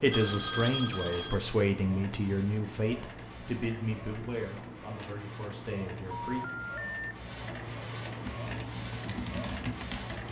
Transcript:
It is a strange way of persuading me to your new fate, to bid me beware on the very first day of your freedom.